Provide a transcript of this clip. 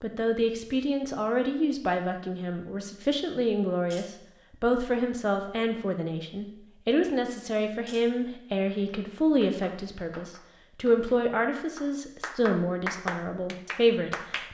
But though the expedients already used by Buckingham were sufficiently inglorious, both for himself and for the nation, it was necessary for him, ere he could fully effect his purpose, to employ artifices still more dishonourable. His favourite,